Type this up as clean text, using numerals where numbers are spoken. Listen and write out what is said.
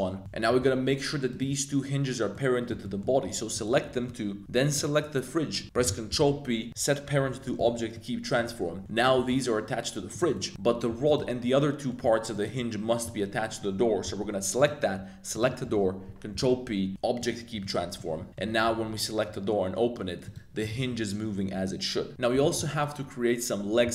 And now we're gonna make sure that these two hinges are parented to the body. So select them to, then select the fridge. Press Ctrl P, set parent to object, keep transform. Now these are attached to the fridge, but the rod and the other two parts of the hinge must be attached to the door. So we're gonna select that, select the door, Ctrl P, object, keep transform. And now when we select the door and open it, the hinge is moving as it should. Now we also have to create some legs